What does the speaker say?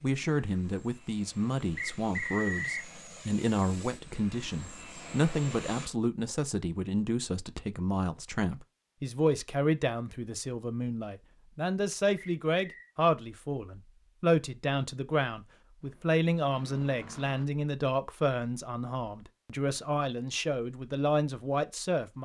We assured him that with these muddy swamp roads, and in our wet condition, nothing but absolute necessity would induce us to take a mile's tramp. His voice carried down through the silver moonlight. "Land us safely, Greg." Hardly fallen, floated down to the ground, with flailing arms and legs landing in the dark ferns unharmed. Dangerous islands showed with the lines of white surf